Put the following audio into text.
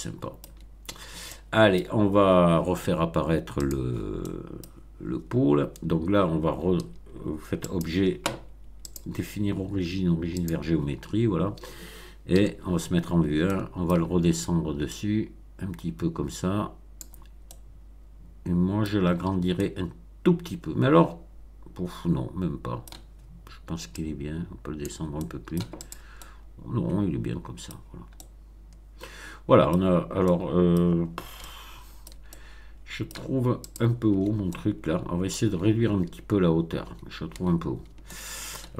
Sympa. Allez, on va refaire apparaître le pôle. Donc là, on va vous faites objet, définir origine vers géométrie, voilà. Et on va se mettre en vue 1, on va le redescendre dessus, un petit peu comme ça. Et moi, je l'agrandirai un tout petit peu. Mais alors, non, même pas. Je pense qu'il est bien. On peut le descendre un peu plus. Non, il est bien comme ça. Voilà, on a... Alors, je trouve un peu haut mon truc là. On va essayer de réduire un petit peu la hauteur. Je trouve un peu haut.